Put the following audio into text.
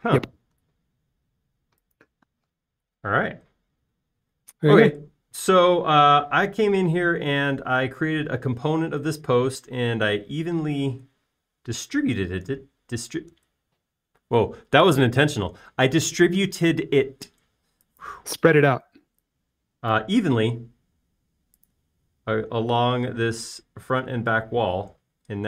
Huh. Yep. All right. Okay. So I came in here and I created a component of this post and I evenly distributed it. Whoa, that wasn't intentional. I distributed it. Spread it out. Evenly along this front and back wall. And